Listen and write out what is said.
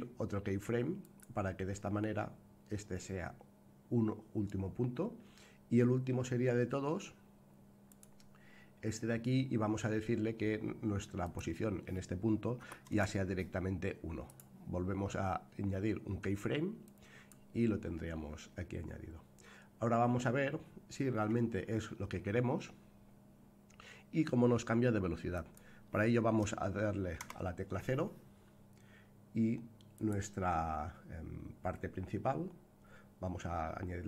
otro keyframe para que de esta manera este sea un último punto. Y el último sería de todos este de aquí, y vamos a decirle que nuestra posición en este punto ya sea directamente 1. Volvemos a añadir un keyframe y lo tendríamos aquí añadido. Ahora vamos a ver si realmente es lo que queremos y cómo nos cambia de velocidad. Para ello vamos a darle a la tecla 0 y nuestra parte principal vamos a añadir